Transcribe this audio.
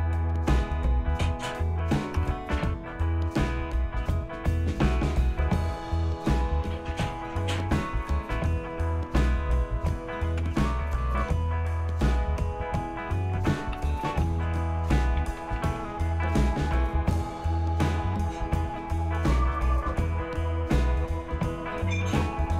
(no speech)